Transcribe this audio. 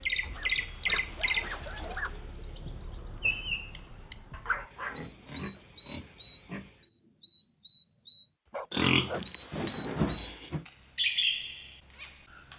(no speech)